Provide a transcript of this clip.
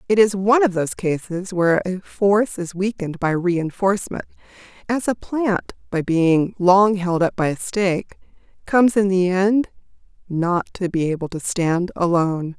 It is one of those cases where a force is weakened by reinforcement, as a plant, by being long held up by a stake, comes in the end not to be able to stand alone.